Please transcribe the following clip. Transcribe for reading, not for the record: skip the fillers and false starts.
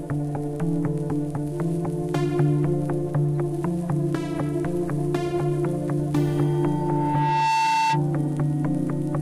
(no speech)